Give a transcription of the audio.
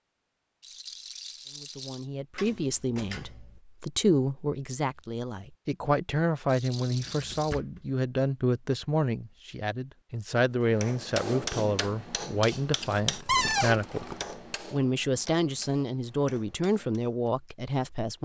with the one he had previously made. The two were exactly alike. "It quite terrified him when he first saw what you had done to it this morning," she added. Inside the railings sat Ruth Tolliver, white and defiant, manacled. When Monsieur Stangerson and his daughter returned from their walk at 1:30